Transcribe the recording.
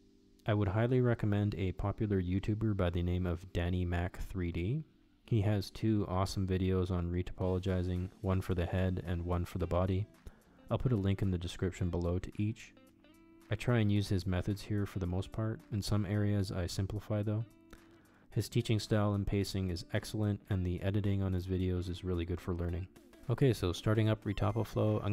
I would highly recommend a popular YouTuber by the name of DannyMac3D. He has 2 awesome videos on retopologizing, one for the head and one for the body. I'll put a link in the description below to each. I try and use his methods here for the most part. In some areas I simplify though. His teaching style and pacing is excellent, and the editing on his videos is really good for learning. Okay, so starting up ReTopoFlow,